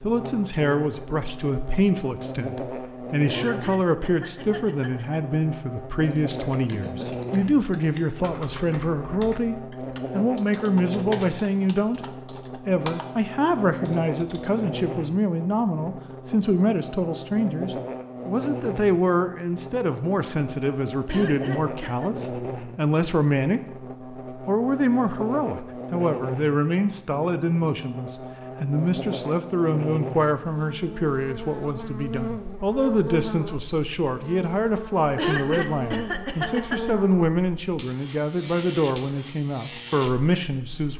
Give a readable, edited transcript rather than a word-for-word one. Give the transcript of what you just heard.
Tillotsen's hair was brushed to a painful extent, and his shirt collar appeared stiffer than it had been for the previous 20 years. You do forgive your thoughtless friend for her cruelty, and won't make her miserable by saying you don't? Ever. I have recognized that the cousinship was merely nominal, since we met as total strangers. Was it that they were, instead of more sensitive as reputed, more callous and less romantic? Or were they more heroic? However, they remained stolid and motionless, and the mistress left the room to inquire from her superiors what was to be done. Although the distance was so short, he had hired a fly from the Red Lion, and 6 or 7 women and children had gathered by the door when they came out, for a remission of Sue's